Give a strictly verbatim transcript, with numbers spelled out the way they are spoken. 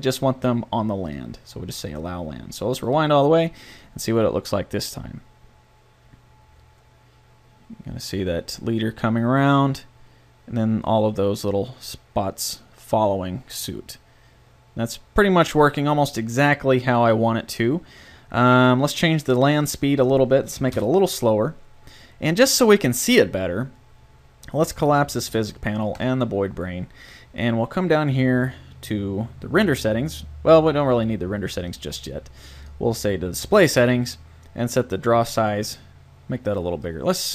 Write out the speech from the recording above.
just want them on the land. So we'll just say allow land. So let's rewind all the way and see what it looks like this time. You're going to see that leader coming around, and then all of those little spots following suit. That's pretty much working almost exactly how I want it to. Um, let's change the land speed a little bit. Let's make it a little slower. And just so we can see it better, let's collapse this physics panel and the void brain. And we'll come down here to the render settings. Well, we don't really need the render settings just yet. We'll say to display settings and set the draw size, make that a little bigger. Let's